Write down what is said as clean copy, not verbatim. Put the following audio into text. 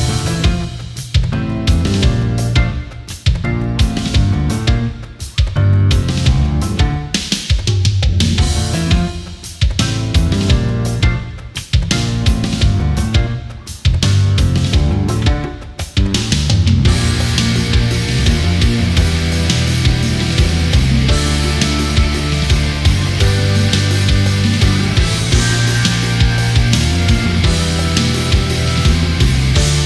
(no speech)